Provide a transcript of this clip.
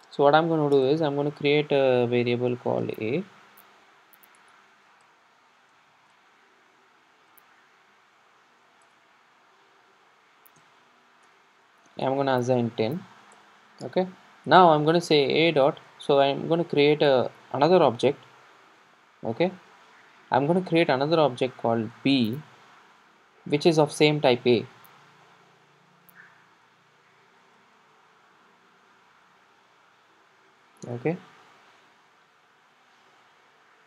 So what I'm going to do is I'm going to create a variable called a. I'm going to assign 10. Okay, now I'm going to say a dot. So I'm going to create another object. Okay, I'm going to create another object called b, which is of same type a. Okay,